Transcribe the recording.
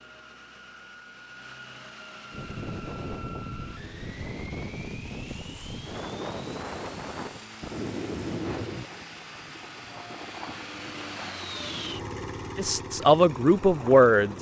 Lists of a group of words.